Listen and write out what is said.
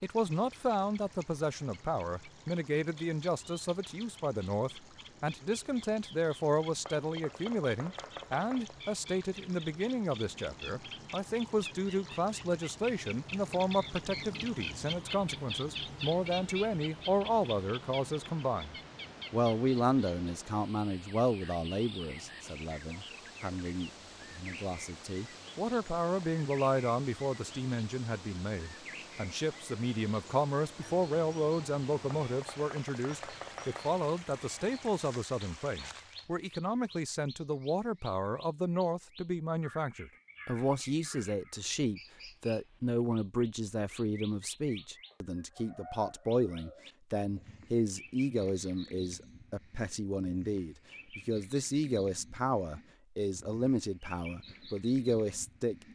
It was not found that the possession of power mitigated the injustice of its use by the North, and discontent therefore was steadily accumulating, and, as stated in the beginning of this chapter, I think was due to class legislation in the form of protective duties and its consequences more than to any or all other causes combined. Well, we landowners can't manage well with our labourers, said Levin, handing him a glass of tea. Water power being relied on before the steam engine had been made, and ships the medium of commerce before railroads and locomotives were introduced, it followed that the staples of the Southern Plains were economically sent to the water power of the North to be manufactured. Of what use is it to sheep that no one abridges their freedom of speech? Than to keep the pot boiling, then his egoism is a petty one indeed, because this egoist power is a limited power, but the egoistic